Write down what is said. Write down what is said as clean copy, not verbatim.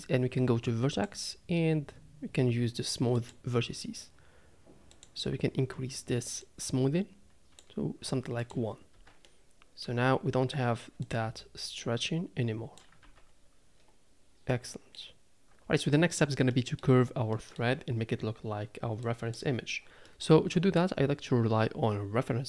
and we can go to vertex and we can use the smooth vertices. So we can increase this smoothing to something like 1. So now we don't have that stretching anymore. Excellent. Alright, so the next step is going to be to curve our thread and make it look like our reference image. So to do that, I like to rely on reference